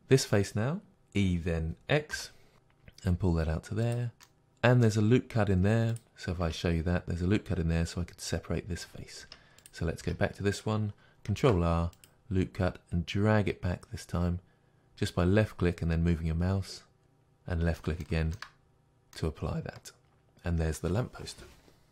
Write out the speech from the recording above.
this face now, E then X, and pull that out to there. And there's a loop cut in there, so if I show you that, there's a loop cut in there so I could separate this face. So let's go back to this one, Control R, loop cut, and drag it back this time, just by left click and then moving your mouse, and left click again to apply that. And there's the lamppost.